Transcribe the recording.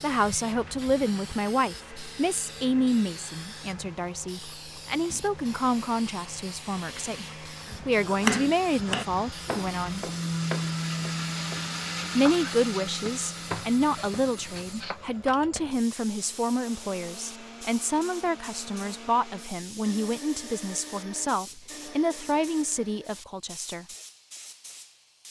"The house I hope to live in with my wife, Miss Amy Mason," answered Darcy, and he spoke in calm contrast to his former excitement. "We are going to be married in the fall," he went on. Many good wishes, and not a little trade, had gone to him from his former employers, and some of their customers bought of him when he went into business for himself in the thriving city of Colchester.